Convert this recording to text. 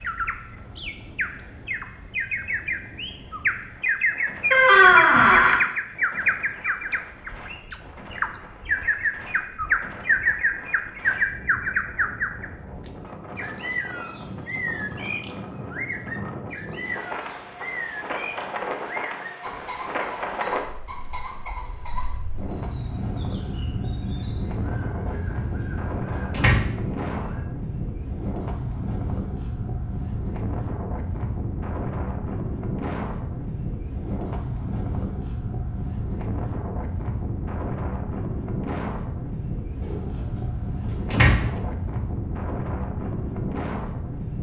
(no speech)